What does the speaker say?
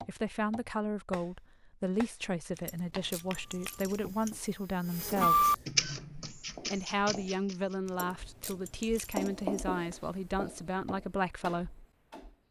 If they found the colour of gold, the least trace of it in a dish of wash dirt, they would at once settle down themselves. And how the young villain laughed till the tears came into his eyes while he danced about like a blackfellow.